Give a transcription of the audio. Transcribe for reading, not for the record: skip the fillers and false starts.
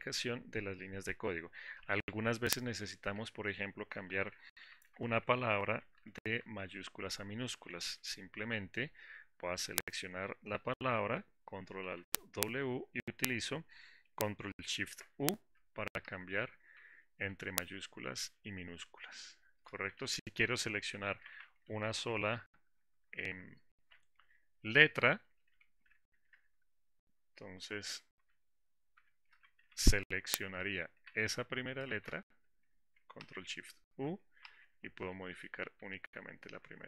modificación de las líneas de código. Algunas veces necesitamos, por ejemplo, cambiar una palabra de mayúsculas a minúsculas. Simplemente voy a seleccionar la palabra, Control Alt W, y utilizo Control Shift U para cambiar entre mayúsculas y minúsculas. ¿Correcto? Si quiero seleccionar una sola letra, entonces seleccionaría esa primera letra, Control Shift U, y puedo modificar únicamente la primera.